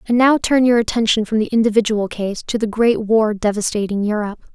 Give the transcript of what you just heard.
And now turn your attention from the individual case to the Great War devastating Europe.